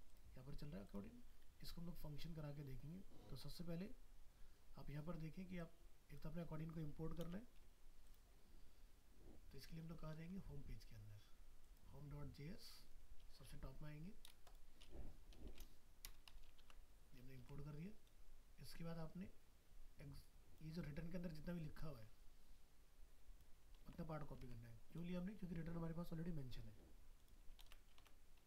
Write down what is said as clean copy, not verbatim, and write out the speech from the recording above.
यहाँ पर चल रहा है अकॉर्डिंग। इसको हम लोग फंक्शन करा के देखेंगे। तो सबसे पहले आप यहाँ पर देखें कि आप एक तो अपने अकॉर्डिंग को इंपोर्ट करना है, तो इसके लिए हम लोग कहाँ जाएंगे, होम पेज के अंदर home.js सबसे टॉप में आएंगे, ये हमने इंपोर्ट कर दिया। इसके बाद आपने ये जो रिटर्न के अंदर जितना भी लिखा हुआ है उतना पार्ट कॉपी करना है। क्यों लिया हमने, क्योंकि रिटर्न हमारे पास ऑलरेडी मेंशन है।